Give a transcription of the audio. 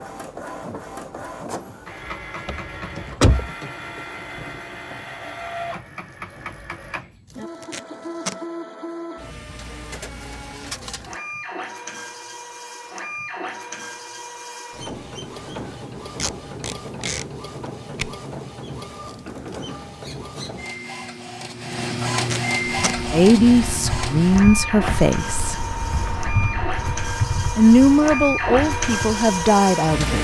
Baby screens her face. Innumerable old people have died out of it.